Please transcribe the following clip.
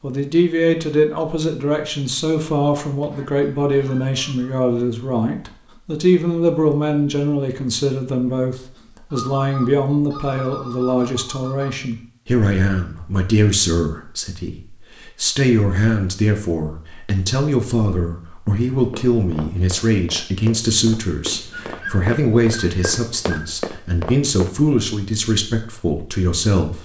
for they deviated in opposite directions so far from what the great body of the nation regarded as right, that even liberal men generally considered them both as lying beyond the pale of the largest toleration. "Here I am, my dear sir," said he. "Stay your hand, therefore, and tell your father, or he will kill me in his rage against the suitors, for having wasted his substance and been so foolishly disrespectful to yourself.